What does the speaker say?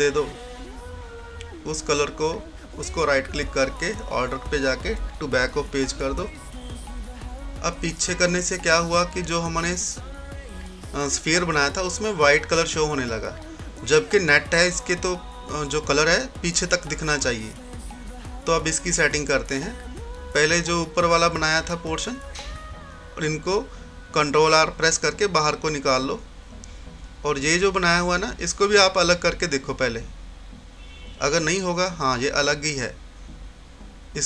दे दो। उस कलर को उसको राइट क्लिक करके ऑर्डर पे जाके टू बैक ऑफ पेज कर दो। अब पीछे करने से क्या हुआ कि जो हमने स्फीयर बनाया था उसमें वाइट कलर शो होने लगा, जबकि नेट है इसके तो जो कलर है पीछे तक दिखना चाहिए। तो अब इसकी सेटिंग करते हैं। पहले जो ऊपर वाला बनाया था पोर्शन, और इनको Ctrl+R प्रेस करके बाहर को निकाल लो। और ये जो बनाया हुआ ना, इसको भी आप अलग करके देखो पहले, अगर नहीं होगा, हाँ ये अलग ही है।